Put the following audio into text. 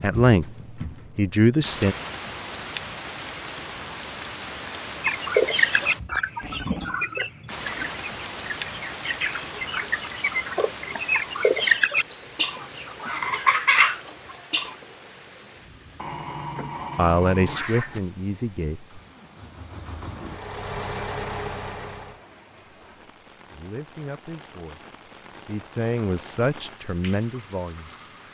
At length he drew the stick while at a swift and easy gait lifting up his voice, he sang with such tremendous volume